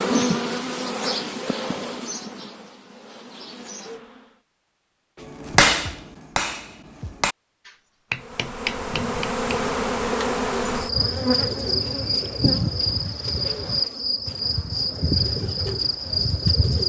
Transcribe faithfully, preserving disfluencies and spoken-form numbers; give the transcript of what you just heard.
(no speech)